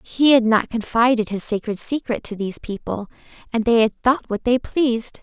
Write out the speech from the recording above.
He had not confided his sacred secret to these people, and they had thought what they pleased.